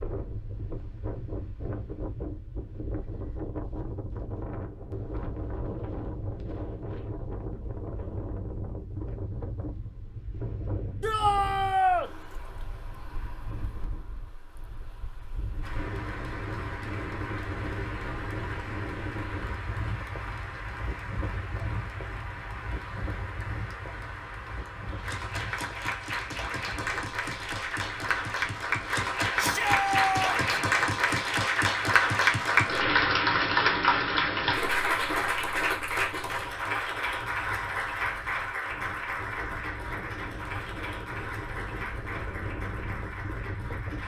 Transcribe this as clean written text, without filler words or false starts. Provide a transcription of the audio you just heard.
(no speech)